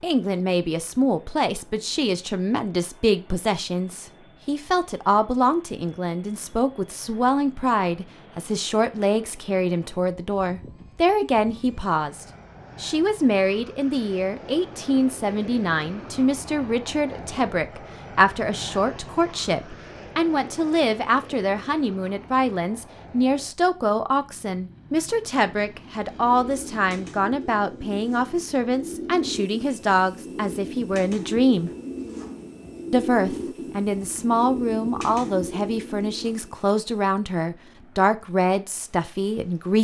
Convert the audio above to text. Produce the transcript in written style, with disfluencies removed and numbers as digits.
England may be a small place, but she has tremendous big possessions. He felt it all belonged to England and spoke with swelling pride as his short legs carried him toward the door. There again he paused. She was married in the year 1879 to Mr. Richard Tebrick after a short courtship, and went to live after their honeymoon at Rylands near Stoke-on-Oxon. Mr. Tebrick had all this time gone about paying off his servants and shooting his dogs as if he were in a dream. The Verth, and in the small room all those heavy furnishings closed around her, dark red, stuffy, and greasy.